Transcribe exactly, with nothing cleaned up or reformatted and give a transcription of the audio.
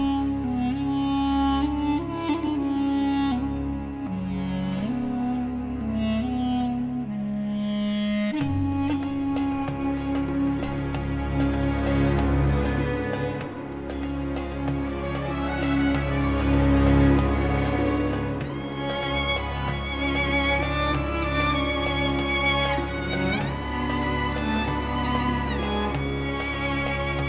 (no speech)